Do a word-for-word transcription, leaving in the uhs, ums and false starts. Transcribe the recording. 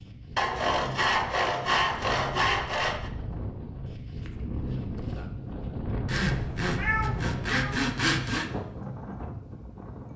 (no speech)